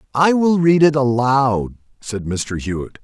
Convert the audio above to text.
"I will read it aloud," said Mr. Hewitt.